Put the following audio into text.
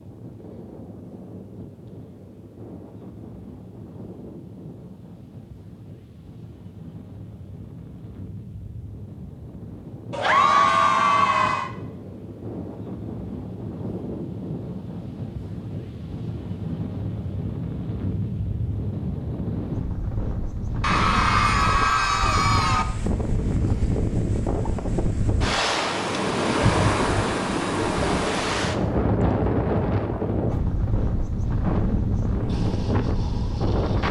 (no speech)